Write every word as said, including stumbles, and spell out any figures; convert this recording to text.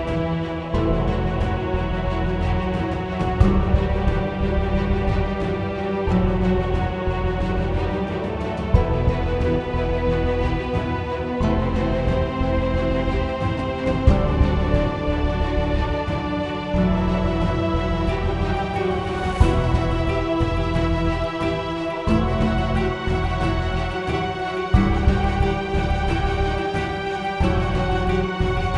(no speech)